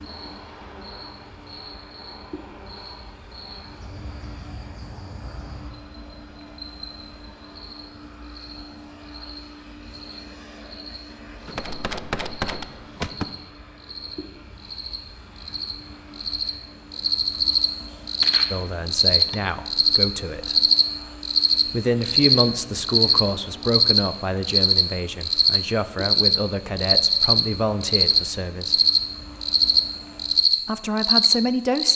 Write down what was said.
Builder and say, now, go to it. Within a few months the school course was broken up by the German invasion, and Joffre, with other cadets, promptly volunteered for service. After I've had so many doses,